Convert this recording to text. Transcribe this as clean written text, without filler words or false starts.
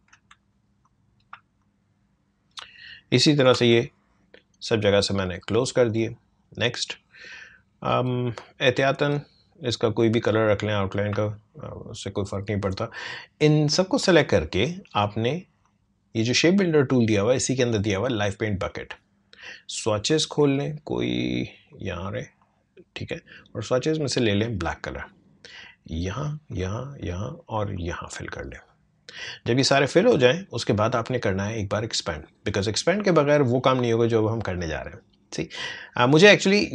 इसी तरह से ये सब जगह से मैंने क्लोज़ कर दिए। नेक्स्ट एहतियातन इसका कोई भी कलर रख लें आउटलाइन का, उससे कोई फ़र्क नहीं पड़ता। इन सबको सेलेक्ट करके आपने ये जो शेप बिल्डर टूल दिया हुआ है इसी के अंदर दिया हुआ है लाइव पेंट बकेट। स्वॉचेस खोल लें, कोई यहाँ रहे, ठीक है, और स्वॉचेस में से ले लें ब्लैक कलर, यहाँ यहाँ यहाँ और यहाँ फिल कर लें। जब ये सारे फिल हो जाएं उसके बाद आपने करना है एक बार एक्सपेंड, बिकॉज एक्सपेंड के बगैर वो काम नहीं होगा जो हम करने जा रहे हैं। ठीक, मुझे एक्चुअली